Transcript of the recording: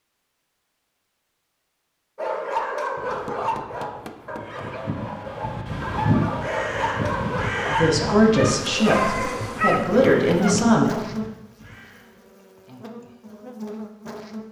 This gorgeous ship had glittered in the sun.